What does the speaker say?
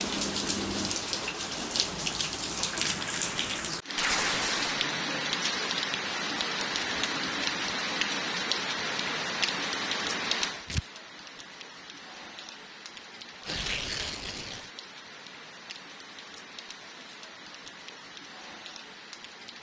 (no speech)